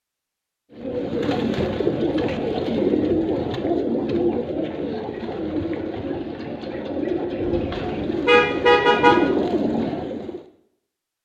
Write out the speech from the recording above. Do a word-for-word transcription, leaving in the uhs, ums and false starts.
(no speech)